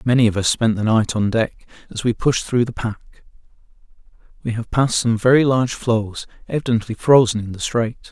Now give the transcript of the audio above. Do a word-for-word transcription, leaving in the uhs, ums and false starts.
Many of us spent the night on deck as we pushed through the pack. We have passed some very large floes, evidently frozen in the strait.